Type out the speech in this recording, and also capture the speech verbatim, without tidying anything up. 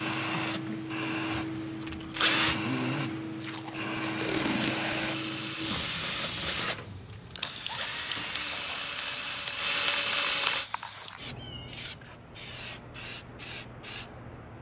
(no speech)